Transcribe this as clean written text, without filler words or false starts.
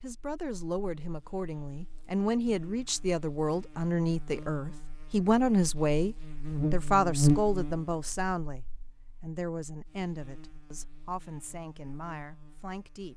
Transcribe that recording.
His brothers lowered him accordingly, and when he had reached the other world underneath the earth, he went on his way. Their father scolded them both soundly, and there was an end of it. Often sank in mire, flank deep.